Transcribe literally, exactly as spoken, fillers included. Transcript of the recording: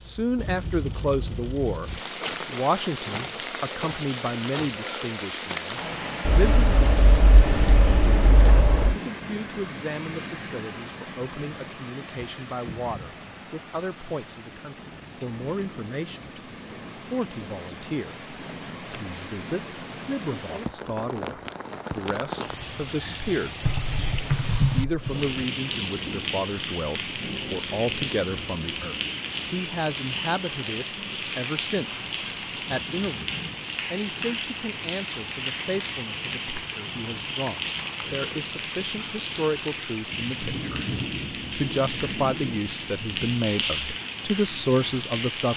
Soon after the close of the war, Washington, accompanied by many distinguished men, visited the settlements and said with a view to examine the facilities for opening a communication by water with other points of the country. For more information, or to volunteer, please visit LibriVox dot org. The rest have disappeared, either from the regions in which their fathers dwelt, or altogether from the earth. He has inhabited it ever since, at intervals, and he thinks he can answer for the faithfulness of the picture he has drawn. There is sufficient historical truth in the picture to justify the use that has been made of it. To the sources of the